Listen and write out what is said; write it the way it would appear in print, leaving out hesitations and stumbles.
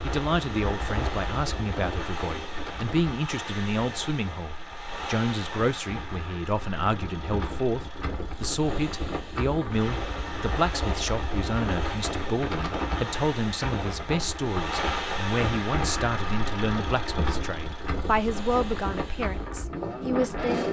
He delighted the old friends by asking about everybody and being interested in the old swimming hole, Jones's grocery, where he had often argued and held forth, the sawpit, the old mill, the blacksmith shop whose owner, Mr. Baldwin, had told him some of his best stories, and where he once started in to learn the blacksmith's trade. By his woe-begone appearance, he was thin